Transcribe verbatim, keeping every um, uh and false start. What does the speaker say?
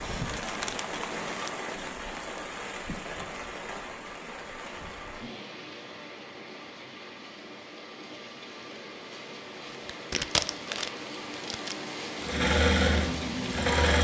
(no speech)